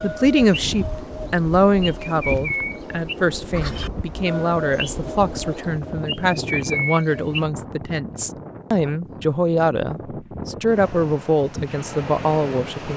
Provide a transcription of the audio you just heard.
The bleating of sheep and lowing of cattle, at first faint, became louder as the flocks returned from their pastures and wandered amongst the tents. This time Jehoiada stirred up a revolt against the Baal worshipping